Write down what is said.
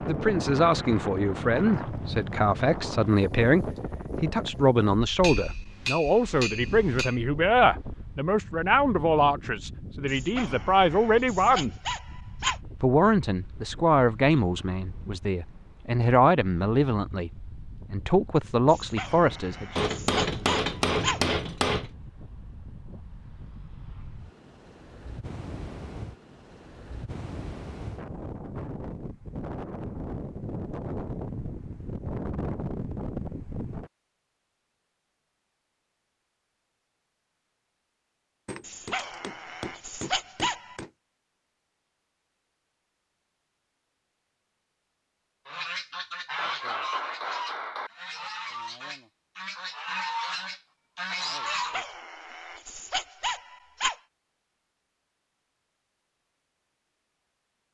"The prince is asking for you, friend," said Carfax, suddenly appearing. He touched Robin on the shoulder. "Know also that he brings with him Hubert, the most renowned of all archers, so that he deems the prize already won." For Warrenton, the squire of Gamel's man, was there, and had eyed him malevolently, and talk with the Locksley foresters had...